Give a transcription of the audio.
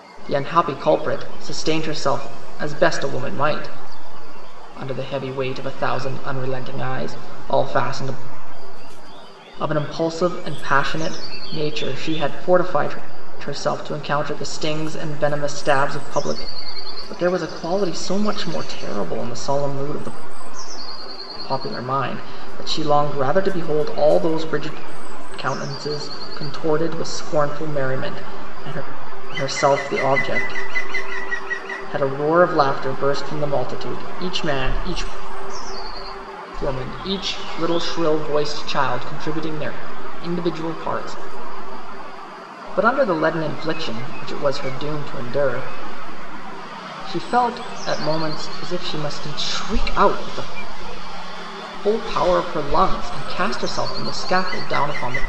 The unhappy culprit sustained herself as best a woman might, under the heavy weight of 1,000 unrelenting eyes, all fastened. Of an impulsive and passionate nature, she had fortified herself to encounter the stings and venomous stabs of public, but there was a quality so much more terrible in the solemn mood of the popular mind, that she longed rather to behold all those rigid countenances contorted with scornful merriment, and herself the object. Had a roar of laughter burst from the multitude, each man, each woman, each little shrill-voiced child contributing their individual parts. But under the leaden infliction which it was her doom to endure, she felt at moments as if she must shriek out with the full power of her lungs and cast herself from the scaffold down upon the